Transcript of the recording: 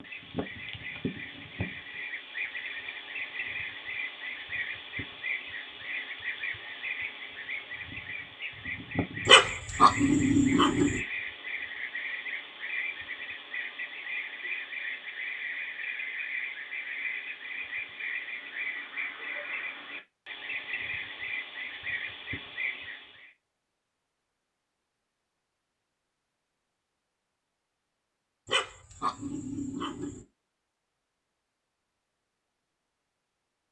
(no speech)